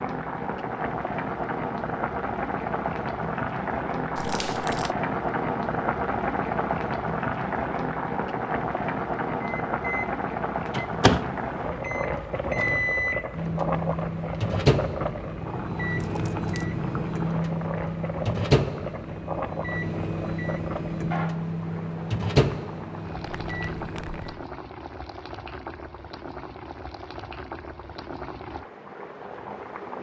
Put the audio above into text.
(no speech)